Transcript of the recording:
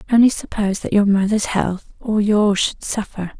Only suppose that your mother's health or yours should suffer.